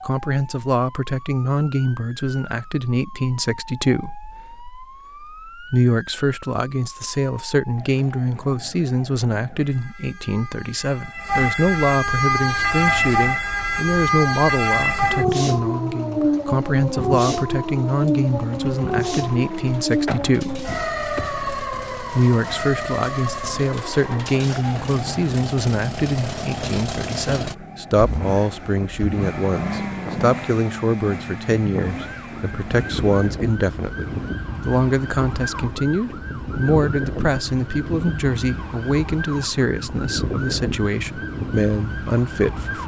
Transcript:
comprehensive law protecting non-game birds was enacted in 1862. New York's first law against the sale of certain game during closed seasons was enacted in 1837. There is no law prohibiting spring shooting, and there is no model law protecting the non-game bird. Comprehensive law protecting non-game birds was enacted in 1862. New York's first law against the sale of certain game during closed seasons was enacted in 1837. Stop all spring shooting at once. Stop killing shorebirds for 10 years, and protect swans indefinitely. The longer the contest continued, the more did the press and the people of New Jersey awaken to the seriousness of the situation. Man unfit for